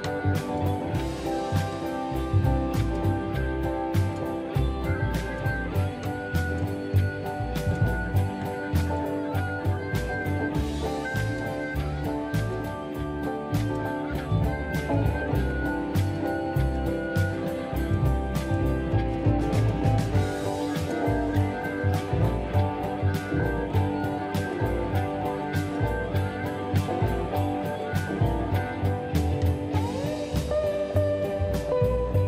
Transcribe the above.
(no speech)